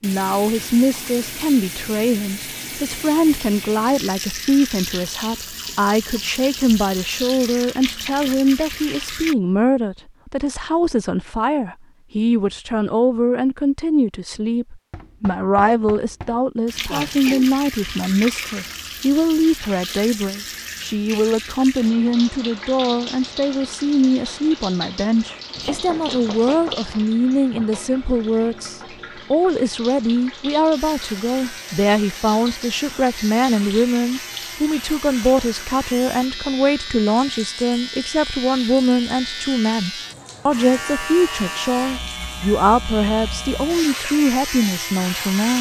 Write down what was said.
Now his mistress can betray him, his friend can glide like a thief into his hut. I could shake him by the shoulder and tell him that he is being murdered, that his house is on fire. He would turn over and continue to sleep. My rival is doubtless passing the night with my mistress. He will leave her at daybreak. She will accompany him to the door, and they will see me asleep on my bench. Is there not a world of meaning in the simple words? All is ready, we are about to go. There he found the shipwrecked men and women, whom he took on board his cutter and conveyed to Launceston, except one woman and 2 men. Objects of future joy. You are perhaps the only true happiness known to man.